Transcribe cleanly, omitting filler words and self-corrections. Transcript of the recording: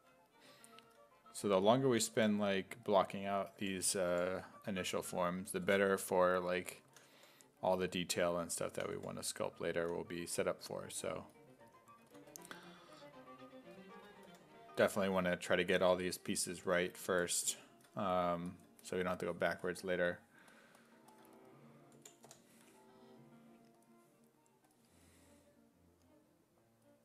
So the longer we spend like blocking out these initial forms, the better for like all the detail and stuff that we want to sculpt later will be set up for. So definitely want to try to get all these pieces right first, so we don't have to go backwards later.